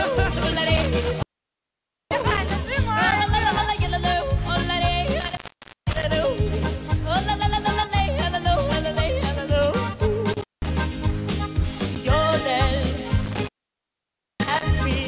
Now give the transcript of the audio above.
(no speech)